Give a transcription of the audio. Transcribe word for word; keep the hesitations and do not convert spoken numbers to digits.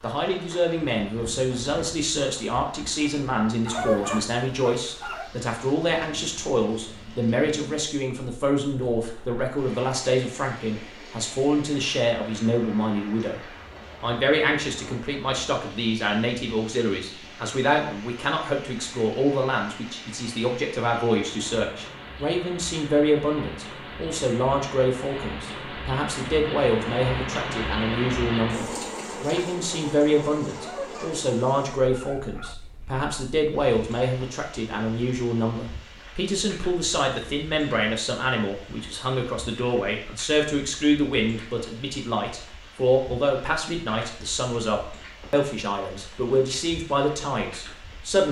The highly deserving men who have so zealously searched the Arctic seas and lands in this port must now rejoice that after all their anxious toils, the merit of rescuing from the frozen north the record of the last days of Franklin has fallen to the share of his noble-minded widow. I am very anxious to complete my stock of these our native auxiliaries, as without them we cannot hope to explore all the lands which it is the object of our voyage to search. Ravens seem very abundant, also large grey falcons. Perhaps the dead whales may have attracted an unusual number. Ravens seem very abundant, also large grey falcons. Perhaps the dead whales may have attracted an unusual number. Peterson pulled aside the thin membrane of some animal which was hung across the doorway and served to exclude the wind but admitted light, for although past midnight the sun was up. Whalefish Islands, but were deceived by the tides. Suddenly